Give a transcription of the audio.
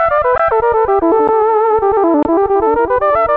(no speech)